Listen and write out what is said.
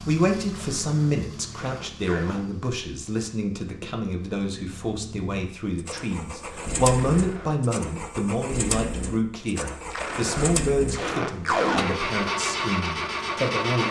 We waited for some minutes, crouched there among the bushes, listening to the coming of those who forced their way through the trees, while moment by moment the morning light grew clearer, the small birds twittered and the parrots screamed.